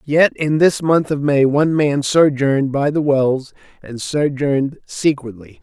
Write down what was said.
Yet in this month of May, one man sojourned by the wells and sojourned secretly.